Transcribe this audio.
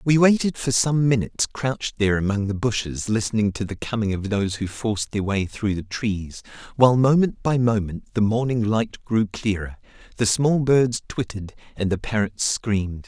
We waited for some minutes, crouched there among the bushes, listening to the coming of those who forced their way through the trees, while moment by moment the morning light grew clearer. The small birds twittered and the parrots screamed.